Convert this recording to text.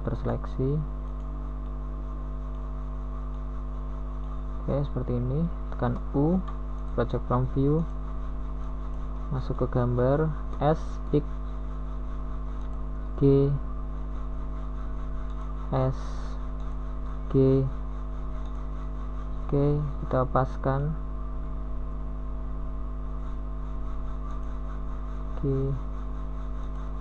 terseleksi. Oke, seperti ini. Tekan U, project from view, masuk ke gambar S, X, G, S, G. Oke, kita paskan G.